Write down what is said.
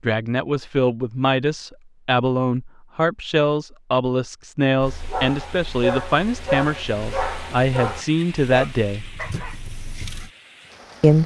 Dragnet was filled with Midas, abalone, harp shells, obelisk snails, and especially the finest hammer shells I had seen to that day.